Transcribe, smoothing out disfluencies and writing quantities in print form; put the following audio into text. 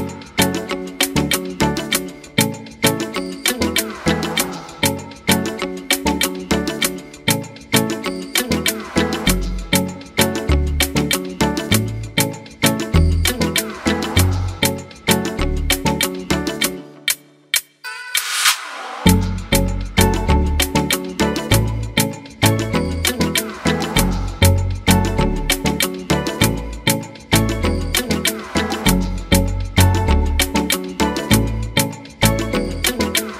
(no speech)